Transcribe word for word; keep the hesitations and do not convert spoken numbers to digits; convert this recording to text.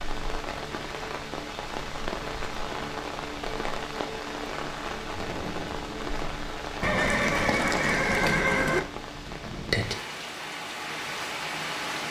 Dead.